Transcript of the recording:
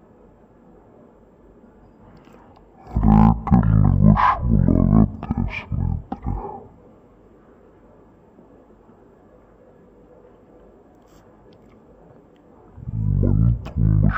(no speech)